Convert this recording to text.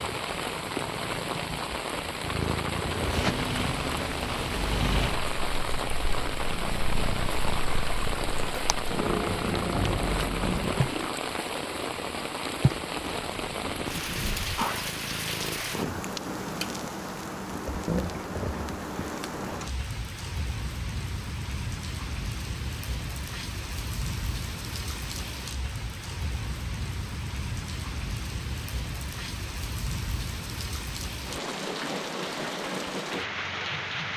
(no speech)